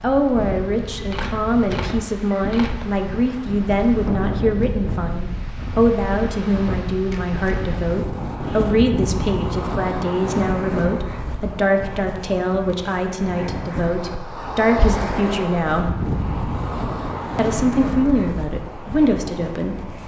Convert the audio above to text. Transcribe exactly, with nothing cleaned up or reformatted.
Oh, were I rich in calm and peace of mind, my grief you then would not here written find. O thou to whom I do my heart devote, O read this page of glad days now remote, a dark, dark tale which I to night devote. Dark is the future now. That is something familiar about it. The window stood open.